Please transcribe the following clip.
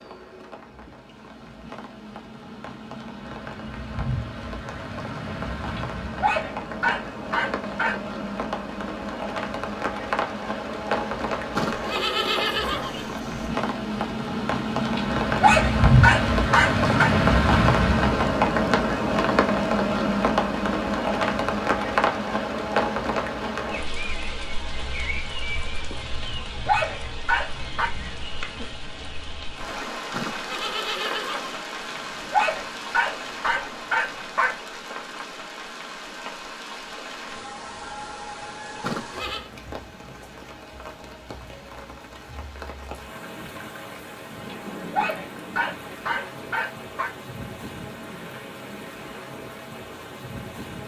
(no speech)